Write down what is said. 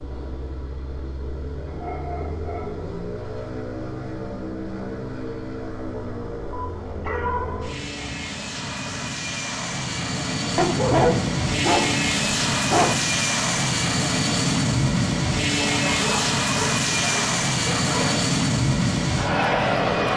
(no speech)